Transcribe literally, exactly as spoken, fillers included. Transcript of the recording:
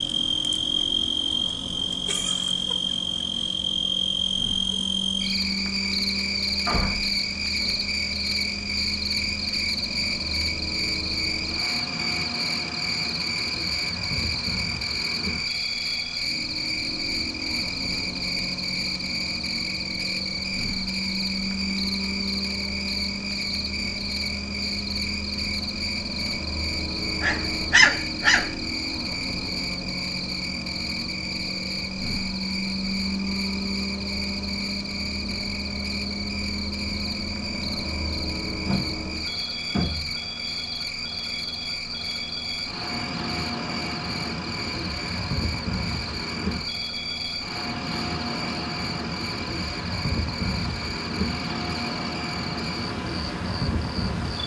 (no speech)